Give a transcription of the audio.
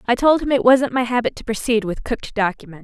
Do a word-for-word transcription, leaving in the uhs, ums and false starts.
I told him it wasn't my habit to proceed with cooked documents.